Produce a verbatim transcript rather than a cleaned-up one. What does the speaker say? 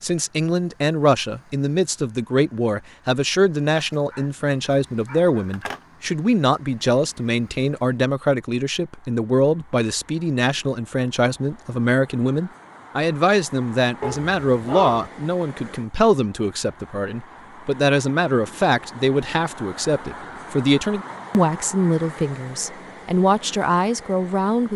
since England and Russia, in the midst of the Great War, have assured the national enfranchisement of their women, should we not be jealous to maintain our democratic leadership in the world by the speedy national enfranchisement of American women? I advised them that, as a matter of law, no one could compel them to accept the pardon, but that as a matter of fact, they would have to accept it, for the attorney waxen little fingers, and watched her eyes grow round